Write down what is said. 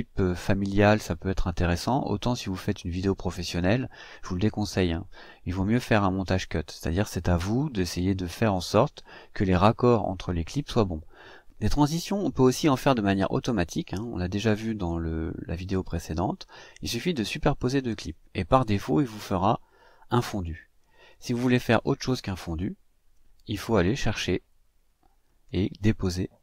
familial, ça peut être intéressant. Autant si vous faites une vidéo professionnelle, je vous le déconseille, hein. Il vaut mieux faire un montage cut, c'est-à-dire c'est à vous d'essayer de faire en sorte que les raccords entre les clips soient bons. Les transitions, on peut aussi en faire de manière automatique, hein. On l'a déjà vu dans la vidéo précédente. Il suffit de superposer deux clips, et par défaut il vous fera un fondu. Si vous voulez faire autre chose qu'un fondu, il faut aller chercher et déposer